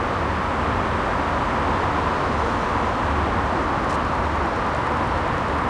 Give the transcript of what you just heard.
(no speech)